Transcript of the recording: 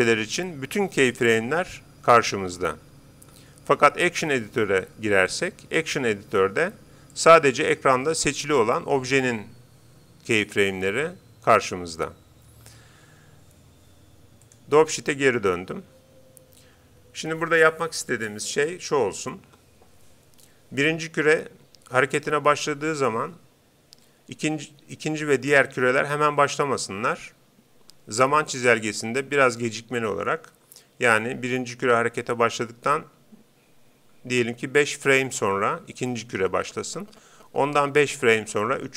için bütün keyframe'ler karşımızda. Fakat Action Editor'a girersek, Action Editor'da sadece ekranda seçili olan objenin keyframe'leri karşımızda. Dropsheet'e geri döndüm. Şimdi burada yapmak istediğimiz şey şu olsun. Birinci küre hareketine başladığı zaman ikinci ve diğer küreler hemen başlamasınlar. Zaman çizelgesinde biraz gecikmeli olarak, yani birinci küre harekete başladıktan diyelim ki 5 frame sonra ikinci küre başlasın. Ondan 5 frame sonra